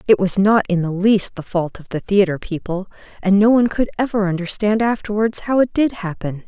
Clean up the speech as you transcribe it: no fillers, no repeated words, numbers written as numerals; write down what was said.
It was not in the least the fault of the theater people, and no one could ever understand afterwards how it did happen.